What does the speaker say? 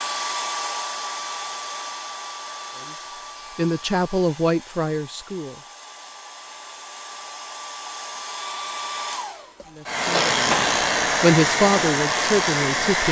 in the chapel of Whitefriars School. When his father was prisoner, took him